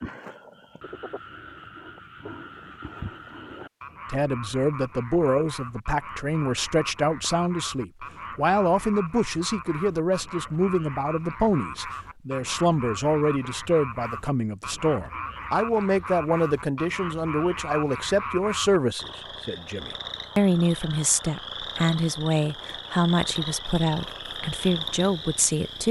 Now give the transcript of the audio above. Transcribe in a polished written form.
Tad observed that the burros of the pack train were stretched out sound asleep, while off in the bushes he could hear the restless moving about of the ponies, their slumbers already disturbed by the coming of the storm. "I will make that one of the conditions under which I will accept your services," said Jimmy. Harry knew from his step and his way how much he was put out, and feared Job would see it too.